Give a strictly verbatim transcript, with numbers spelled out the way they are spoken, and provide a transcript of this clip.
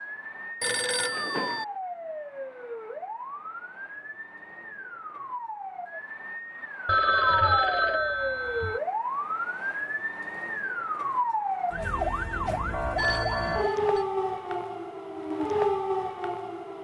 (no speech)